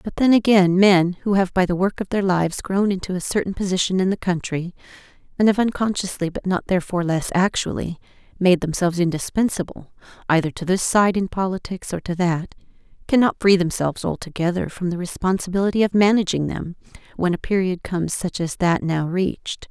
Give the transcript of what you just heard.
But then again, men who have by the work of their lives grown into a certain position in the country, and have unconsciously, but not therefore less actually, made themselves indispensable, either to this side in politics or to that, cannot free themselves altogether from the responsibility of managing them when a period comes such as that now reached.